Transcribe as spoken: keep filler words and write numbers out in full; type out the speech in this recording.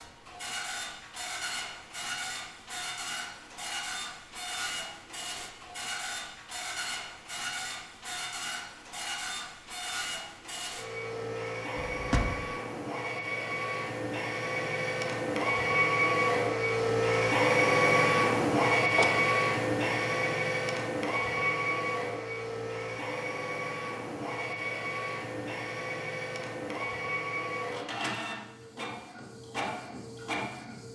(no speech)